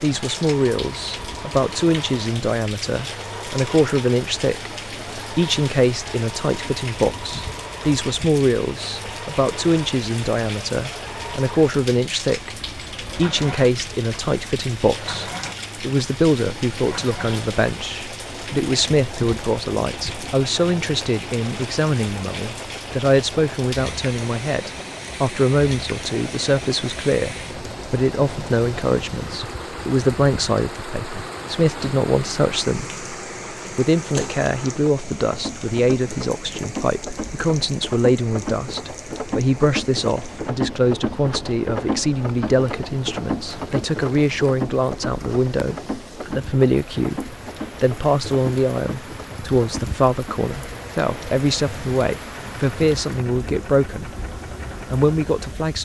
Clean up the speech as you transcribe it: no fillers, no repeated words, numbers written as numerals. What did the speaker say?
These were small reels, about 2 inches in diameter and 1/4 inch thick, each encased in a tight-fitting box. These were small reels, about 2 inches in diameter and 1/4 inch thick, each encased in a tight-fitting box. It was the builder who thought to look under the bench, but it was Smith who had brought a light. I was so interested in examining the mummy that I had spoken without turning my head. After a moment or two the surface was clear, but it offered no encouragement. It was the blank side of the paper. Smith did not want to touch them. With infinite care he blew off the dust with the aid of his oxygen pipe. The contents were laden with dust, but he brushed this off and disclosed a quantity of exceedingly delicate instruments. They took a reassuring glance out the window at the familiar cube, then passed along the aisle towards the farther corner. Now, every step of the way, for fear something would get broken, and when we got to Flagstone,